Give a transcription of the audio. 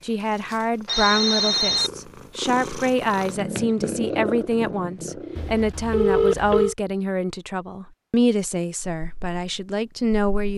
She had hard, brown little fists, sharp gray eyes that seemed to see everything at once, and a tongue that was always getting her into trouble. Me to say, sir, but I should like to know where you